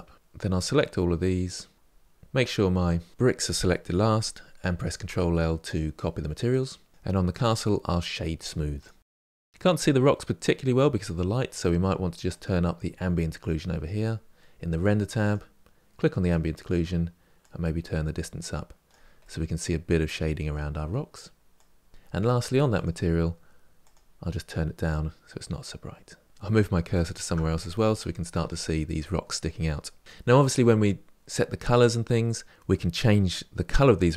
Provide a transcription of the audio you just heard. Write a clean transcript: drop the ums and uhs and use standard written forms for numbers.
up. Then I'll select all of these, make sure my bricks are selected last, and press Ctrl-L to copy the materials. And on the castle, I'll shade smooth. You can't see the rocks particularly well because of the light, so we might want to just turn up the ambient occlusion over here. In the render tab, click on the ambient occlusion and maybe turn the distance up so we can see a bit of shading around our rocks. And lastly, on that material, I'll just turn it down so it's not so bright. I'll move my cursor to somewhere else as well so we can start to see these rocks sticking out. Now obviously when we set the colours and things, we can change the colour of these